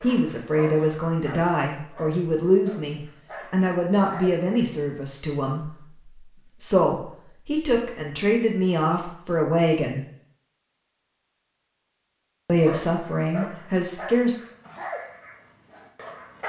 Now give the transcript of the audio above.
He was afraid I was going to die, or he would lose me, and I would not be of any service to him. So he took and traded me off for a wagon. This way of suffering has scarcely